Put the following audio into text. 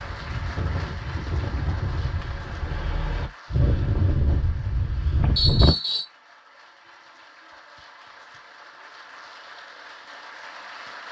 (no speech)